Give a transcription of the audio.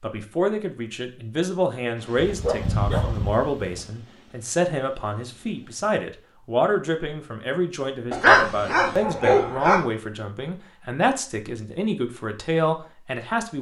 But before they could reach it, invisible hands raised Tik-Tok from the marble basin and set him upon his feet beside it, water dripping from every joint of his body. Legs bent the wrong way for jumping, and that stick isn't any good for a tail, and it has to be